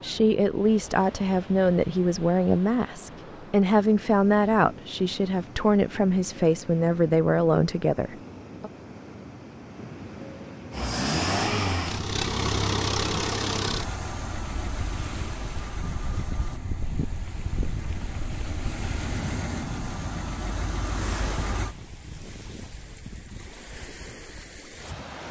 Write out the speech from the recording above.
She at least ought to have known that he was wearing a mask. And having found that out, she should have torn it from his face whenever they were alone together.